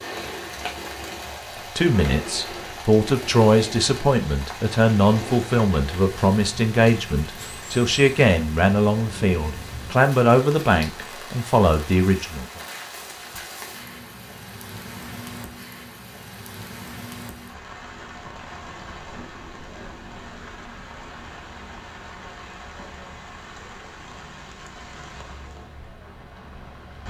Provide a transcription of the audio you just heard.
2 Minutes thought of Troy's disappointment at her non-fulfillment of a promised engagement till she again ran along the field, clambered over the bank and followed the original.